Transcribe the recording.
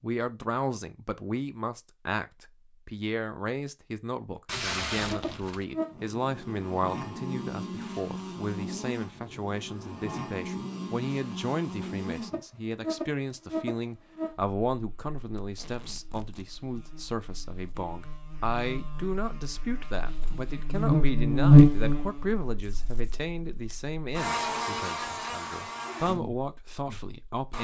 We are drowsing, but we must act. Pierre raised his notebook and began to read. His life, meanwhile, continued as before, with the same infatuations and dissipation. When he had joined the Freemasons, he had experienced the feeling of one who confidently steps onto the smooth surface of a bog. I do not dispute that, but it cannot be denied that court privileges have attained the same end, returned Prince Andrew. Tom walked thoughtfully up